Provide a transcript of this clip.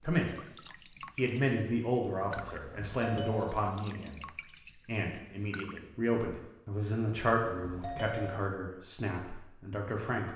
"Come in," he admitted the older officer, and slammed the door upon me again, and immediately reopened it. "I was in the chart room with Captain Carter, Snap, and Dr. Frank